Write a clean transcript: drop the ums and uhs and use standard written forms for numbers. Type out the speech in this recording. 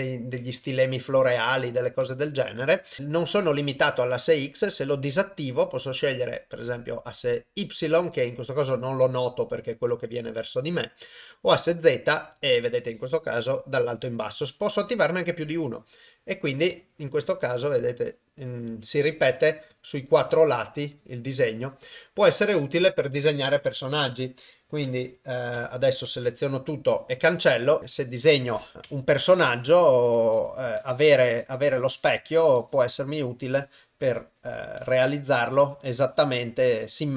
degli stilemi floreali, delle cose del genere. Non sono limitato all'asse X, se lo disattivo posso scegliere per esempio asse Y, che in questo caso non lo noto perché è quello che viene verso di me, o asse Z, e vedete in questo caso dall'alto in basso. Posso attivarne anche più di uno, e quindi in questo caso vedete si ripete sui 4 lati il disegno. Può essere utile per disegnare personaggi, quindi adesso seleziono tutto e cancello. Se disegno un personaggio, avere lo specchio può essermi utile per realizzarlo esattamente simmetrico